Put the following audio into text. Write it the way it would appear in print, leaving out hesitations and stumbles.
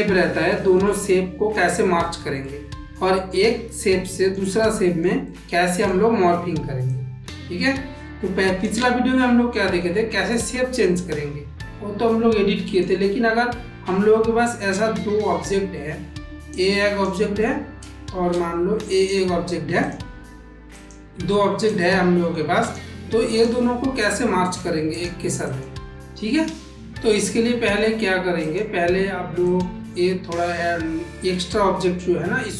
रहता है दोनों शेप को कैसे मार्च करेंगे और एक शेप से दूसरा शेप में कैसे हम लोग मॉर्फिंग करेंगे। ठीक है, तो पिछला वीडियो में हम लोग क्या देखे थे, कैसे शेप चेंज करेंगे, वो तो हम लोग एडिट किए थे। लेकिन अगर हम लोगों के पास ऐसा दो ऑब्जेक्ट है, ए एक ऑब्जेक्ट है और मान लो ए एक ऑब्जेक्ट है, दो ऑब्जेक्ट है हम लोगों के पास, तो ये दोनों को कैसे मार्च करेंगे एक के साथ। ठीक है, तो इसके लिए पहले क्या करेंगे, पहले आप लोग ये थोड़ा एक्स्ट्रा ऑब्जेक्ट जो है ना,